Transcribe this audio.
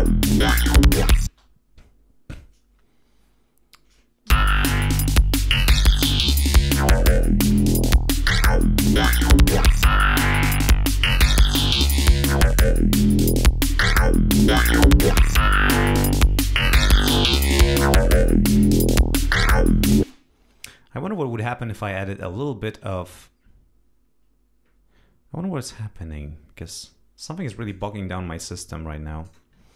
I wonder what would happen if I added a little bit of... I wonder what's happening, because something is really bogging down my system right now.